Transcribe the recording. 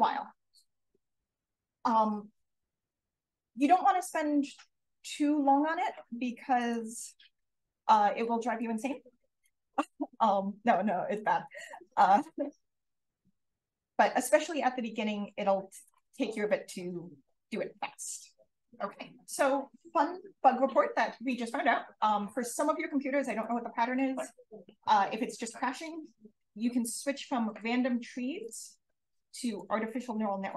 while. You don't want to spend too long on it because it will drive you insane. No, it's bad. But especially at the beginning, it'll take you a bit to do it fast. Okay, so fun bug report that we just found out. For some of your computers, I don't know what the pattern is. If it's just crashing, you can switch from random trees to artificial neural networks.